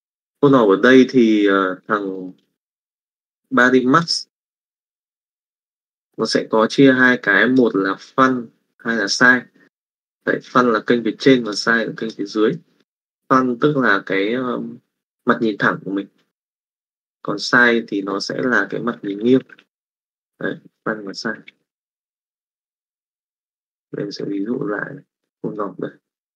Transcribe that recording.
Câu nào ở đây thì thằng body mass nó sẽ có chia hai cái, một là fun, hai là size. Tại fun là kênh phía trên và size là kênh phía dưới. Fun tức là cái mặt nhìn thẳng của mình, còn size thì nó sẽ là cái mặt nhìn nghiêng. Đấy, fun và size. Mình sẽ ví dụ lại câu nọc đây.